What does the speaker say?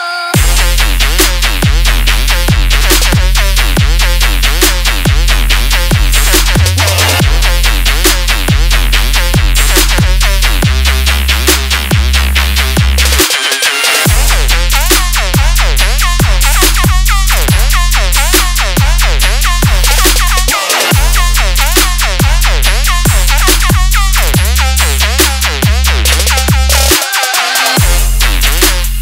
(no speech)